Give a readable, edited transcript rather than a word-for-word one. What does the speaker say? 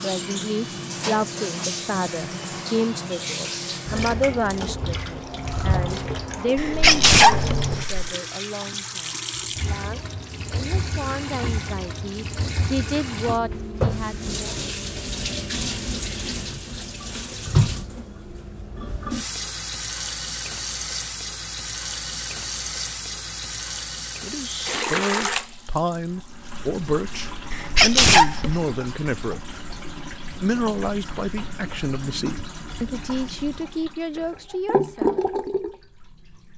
Presently, laughter is sadder, games were bored, a mother vanished quickly, and they remained silent together a long time. Last, in his fond anxiety, he did what he had never It is fir, pine, or birch, and other northern conifera, mineralized by the action of the sea. to teach you to keep your jokes to yourself.